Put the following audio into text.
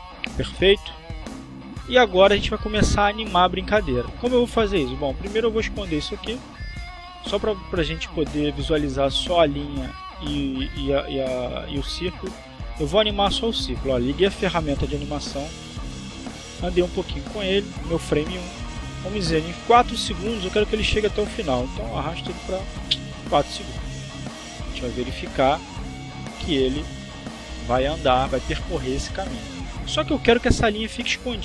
Perfeito? E agora a gente vai começar a animar a brincadeira. Como eu vou fazer isso? Bom, primeiro eu vou esconder isso aqui, só para a gente poder visualizar só a linha e o círculo. Eu vou animar só o círculo. Ó, liguei a ferramenta de animação, andei um pouquinho com ele, meu frame 1. Vamos dizer, em 4 segundos eu quero que ele chegue até o final, então arrasto ele para 4 segundos. A gente vai verificar que ele vai andar, vai percorrer esse caminho. Só que eu quero que essa linha fique escondida.